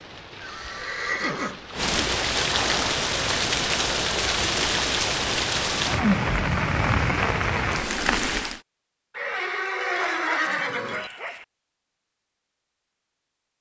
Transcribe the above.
(no speech)